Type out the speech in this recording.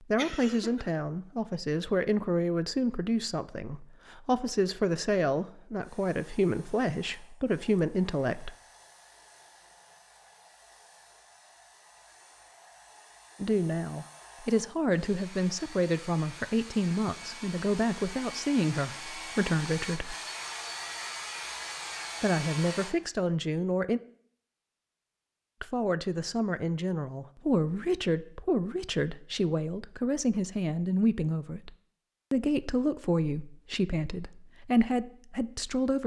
There are places in town, offices, where inquiry would soon produce something. Offices for the sale, not quite of human flesh, but of human intellect. Do now. It is hard to have been separated from her for 18 months and to go back without seeing her, returned Richard. But I have never fixed on June or forward to the summer in general. Poor Richard, she wailed, caressing his hand and weeping over it. The gate to look for you, she panted, and had strolled over